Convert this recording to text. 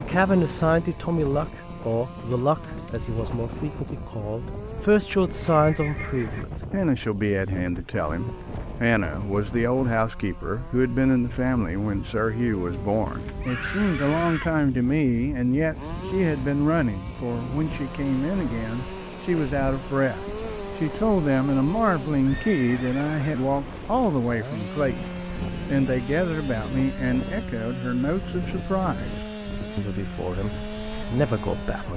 Cavan assigned to Tommy Luck, or the Luck as he was more frequently called, first showed signs of improvement. Hannah shall be at hand to tell him. Hannah was the old housekeeper who had been in the family when Sir Hugh was born. It seemed a long time to me, and yet she had been running, for when she came in again she was out of breath. She told them in a marveling key that I had walked all the way from Clayton, and they gathered about me and echoed her notes of surprise. Before him, never go back,